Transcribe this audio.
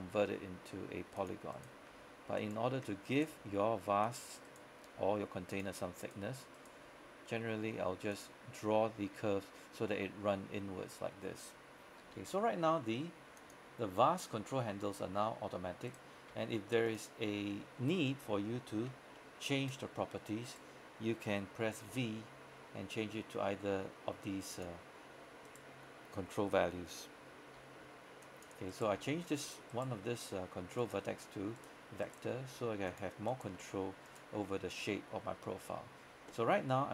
convert it into a polygon. But in order to give your vase or your container some thickness, generally I'll just draw the curve so that it runs inwards like this. Okay, so right now the vase control handles are now automatic, and if there is a need for you to change the properties, you can press V and change it to either of these control values. Okay, so I changed this one of this control vertex to vector, so I have more control over the shape of my profile. So right now